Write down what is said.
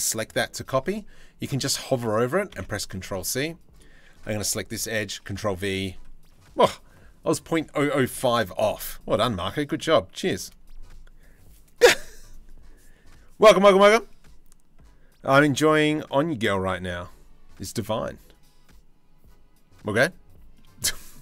select that to copy. You can just hover over it and press Control-C. I'm going to select this edge, Control-V. Oh, I was 0.005 off. Well done, Marco. Good job. Cheers. Welcome, welcome, welcome. I'm enjoying On You Girl right now. It's divine. Okay?